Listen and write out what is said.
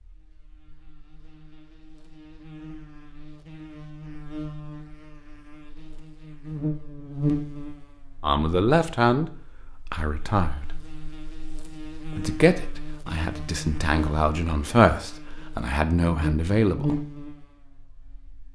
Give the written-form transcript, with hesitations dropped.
Arm with the left hand, I retired. But to get it, I had to disentangle Algernon first, and I had no hand available.